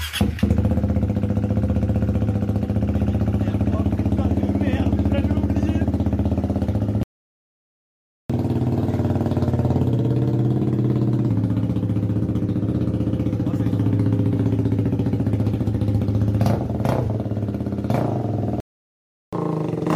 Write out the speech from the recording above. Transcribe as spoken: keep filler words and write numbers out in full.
(no speech)